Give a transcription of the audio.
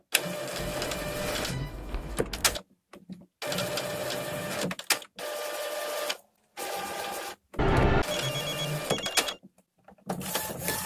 (no speech)